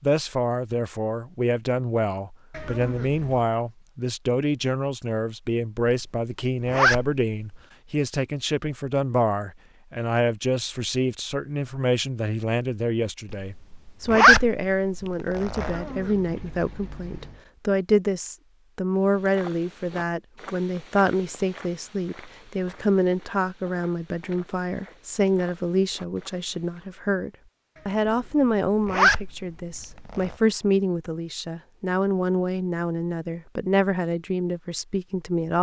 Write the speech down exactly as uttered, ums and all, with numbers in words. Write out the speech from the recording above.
Thus far, therefore, we have done well, but in the meanwhile, this doughty general's nerves being braced by the keen air of Aberdeen, he has taken shipping for Dunbar, and I have just received certain information that he landed there yesterday. So I did their errands and went early to bed every night without complaint, though I did this the more readily for that, when they thought me safely asleep, they would come in and talk around my bedroom fire, saying that of Alicia which I should not have heard. I had often in my own mind pictured this, my first meeting with Alicia, now in one way, now in another, but never had I dreamed of her speaking to me at all.